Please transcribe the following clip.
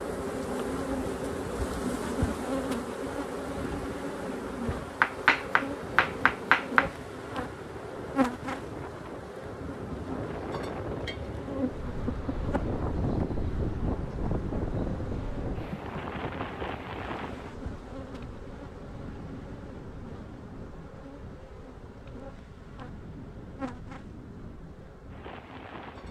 (no speech)